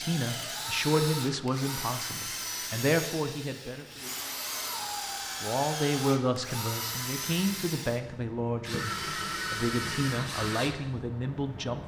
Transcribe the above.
Hina assured him this was impossible, and therefore he had better flee. While they were thus conversing, they came to the bank of a large river. The brigantine, alighting with a nimble jump